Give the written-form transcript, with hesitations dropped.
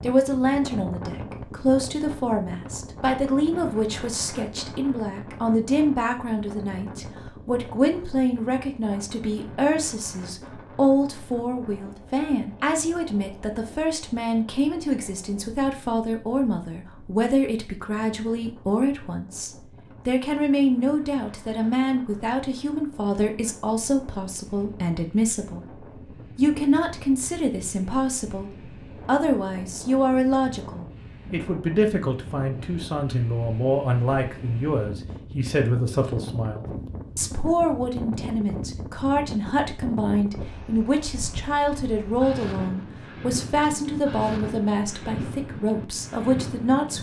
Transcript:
There was a lantern on the deck, close to the foremast, by the gleam of which was sketched in black, on the dim background of the night, what Gwynplaine recognized to be Ursus's old four-wheeled van. As you admit that the first man came into existence without father or mother, whether it be gradually or at once, there can remain no doubt that a man without a human father is also possible and admissible. You cannot consider this impossible, otherwise you are illogical. It would be difficult to find two sons-in-law more unlike than yours, he said with a subtle smile. This poor wooden tenement, cart and hut combined, in which his childhood had rolled along, was fastened to the bottom of the mast by thick ropes, of which the knots